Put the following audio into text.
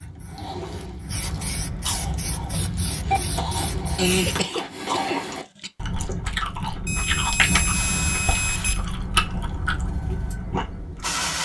(no speech)